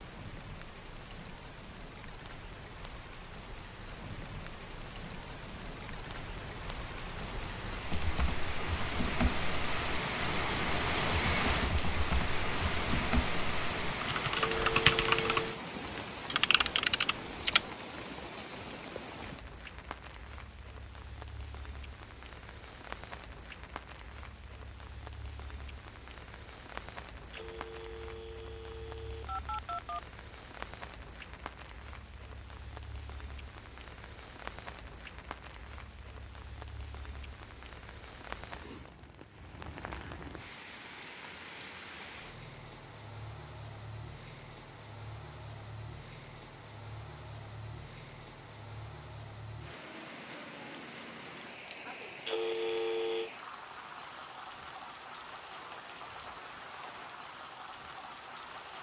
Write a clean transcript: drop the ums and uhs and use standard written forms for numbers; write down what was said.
(no speech)